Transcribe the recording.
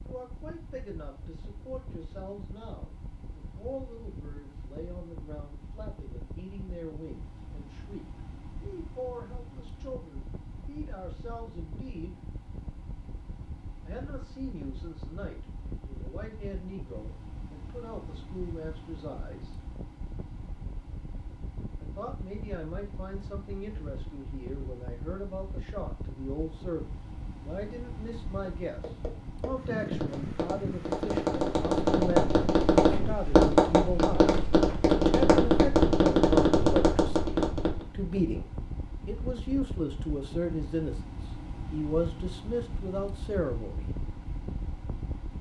You are quite big enough to support yourselves now. The poor little birds lay on the ground flapping and beating their wings, and shrieked, "We poor helpless children, feed ourselves indeed." I had not seen you since the night when the white-haired Negro had put out the schoolmaster's eyes. I thought maybe I might find something interesting here when I heard about the shot to the old servant. But I didn't miss my guess. Mount Axum started a petition on the land started with evil hearts. It had an effect upon the electricity to beating. It was useless to assert his innocence. He was dismissed without ceremony.